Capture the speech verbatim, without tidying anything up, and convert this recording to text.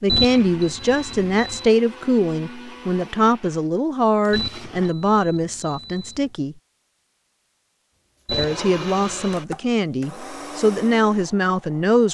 The candy was just in that state of cooling when the top is a little hard and the bottom is soft and sticky. As he had lost some of the candy, so that now his mouth and nose